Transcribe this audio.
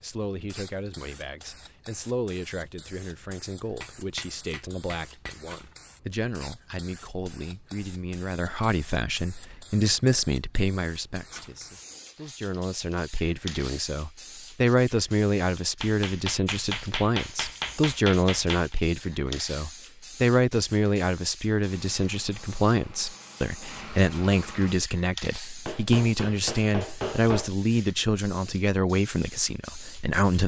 Slowly he took out his money bags, and slowly attracted 300 francs in gold, which he staked on the black and won. The general eyed me coldly, greeted me in rather haughty fashion, and dismissed me to pay my respects to his sister. Those journalists are not paid for doing so. They write thus merely out of a spirit of disinterested compliance. Those journalists are not paid for doing so. They write thus merely out of a spirit of disinterested compliance. And at length grew disconnected. He gave me to understand that I was to lead the children altogether away from the casino and out into